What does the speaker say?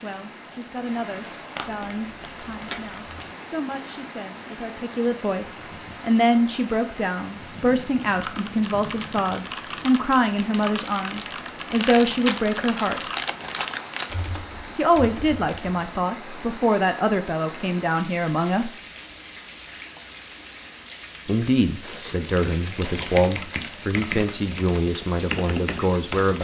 Well, he's got another Valentine now. So much, she said, with articulate voice, and then she broke down, bursting out into convulsive sobs and crying in her mother's arms, as though she would break her heart. He always did like him, I thought, before that other fellow came down here among us. Indeed, said Durham with a qualm, for he fancied Julius might have learned of Gore's whereabouts.